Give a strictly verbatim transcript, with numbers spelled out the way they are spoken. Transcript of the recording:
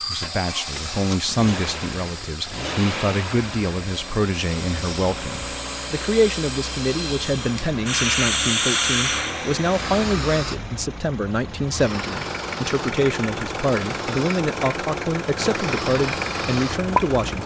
was a bachelor with only some distant relatives whom thought a good deal of his protege in her welfare. The creation of this committee, which had been pending since nineteen thirteen, was now finally granted in September nineteen seventeen. Interpretation of his pardon, the women at Occoquan accepted the pardon and returned to Washington.